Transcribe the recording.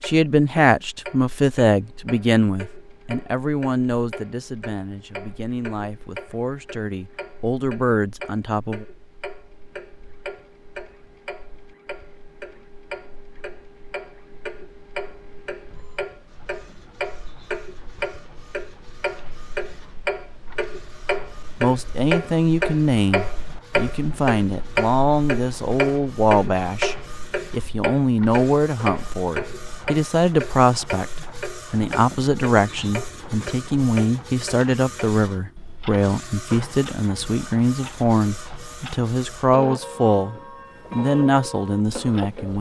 She had been hatched from a 5th egg to begin with, and everyone knows the disadvantage of beginning life with 4 sturdy, older birds on top of most anything you can name. You can find it along this old Wabash, if you only know where to hunt for it. He decided to prospect in the opposite direction, and taking wing, he started up the river rail and feasted on the sweet grains of corn until his craw was full, and then nestled in the sumac and